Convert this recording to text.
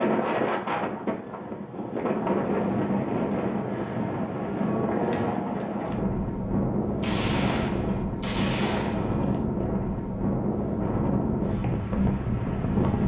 (no speech)